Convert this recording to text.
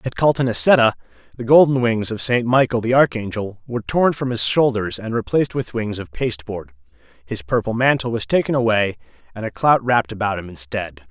At Caltanissetta, the golden wings of St. Michael the Archangel were torn from his shoulders and replaced with wings of pasteboard. His purple mantle was taken away, and a clout wrapped about him instead.